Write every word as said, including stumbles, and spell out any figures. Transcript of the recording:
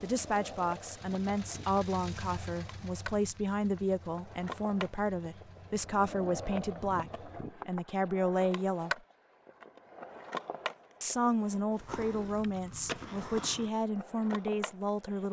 The dispatch box, an immense oblong coffer, was placed behind the vehicle and formed a part of it. This coffer was painted black, and the cabriolet yellow. The song was an old cradle romance with which she had in former days lulled her little